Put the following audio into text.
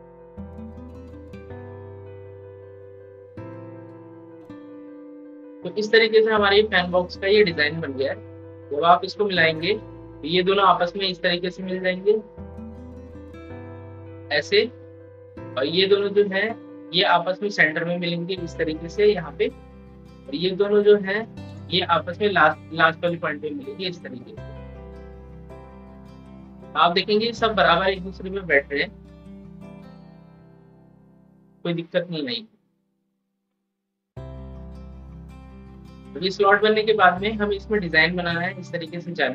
तो इस तरीके से हमारे फैन बॉक्स का ये डिजाइन बन गया है। जब आप इसको मिलाएंगे तो ये दोनों आपस में इस तरीके से मिल जाएंगे ऐसे, और ये दोनों जो है ये आपस में सेंटर में मिलेंगे इस तरीके से यहाँ पे, और ये दोनों जो है ये आपस में लास्ट वाले पॉइंट पे मिलेंगे इस तरीके से। आप देखेंगे सब बराबर एक दूसरे में बैठ रहे हैं, कोई दिक्कत नहीं आई। तो ये स्लॉट बनने के बाद में हम इसमें डिजाइन बनाना है इस तरीके से।